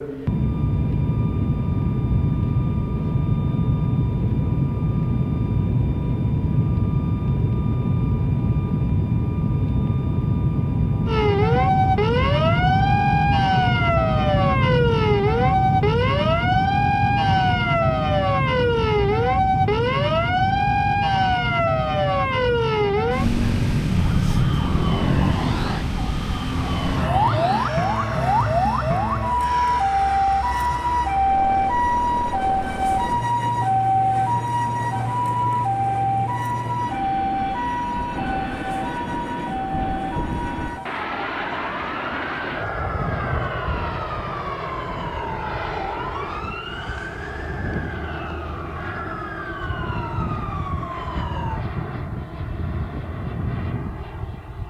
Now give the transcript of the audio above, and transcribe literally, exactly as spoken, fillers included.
(no speech)